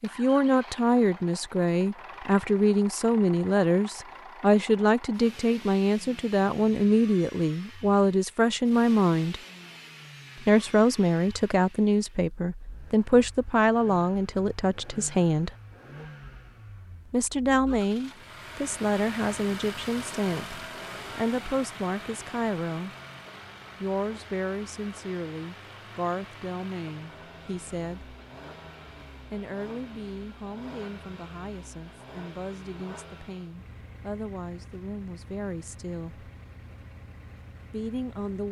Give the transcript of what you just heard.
If you are not tired, Miss Gray, after reading so many letters, I should like to dictate my answer to that one immediately, while it is fresh in my mind." Nurse Rosemary took out the newspaper, then pushed the pile along until it touched his hand. "Mr. Dalmain, this letter has an Egyptian stamp, and the postmark is Cairo." "Yours very sincerely, Garth Dalmain," he said. An early bee hummed in from the hyacinth and buzzed against the pane. Otherwise the room was very still. Beating on the